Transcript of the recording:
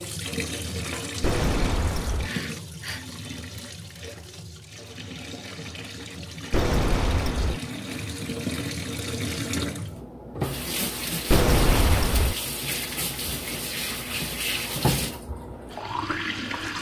(no speech)